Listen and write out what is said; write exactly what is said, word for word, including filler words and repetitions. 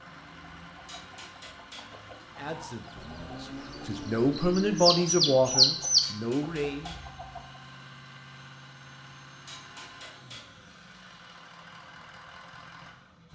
Absent. There's no permanent bodies of water, no rain.